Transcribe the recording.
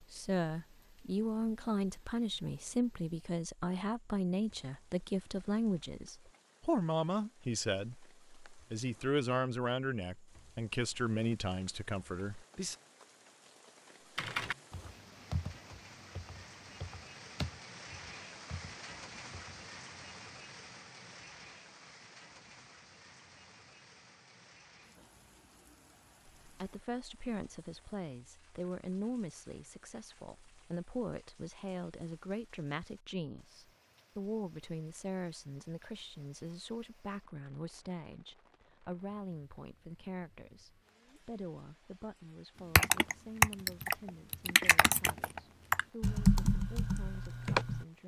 Sir, you are inclined to punish me simply because I have by nature the gift of languages. Poor Mama, he said, as he threw his arms around her neck and kissed her many times to comfort her. At the first appearance of his plays, they were enormously successful, and the poet was hailed as a great dramatic genius. The war between the Saracens and the Christians is a sort of background or stage, a rallying point for the characters. Beddoa, the butler, was followed with the same number of attendants in various battles, who waited for all kinds of traps and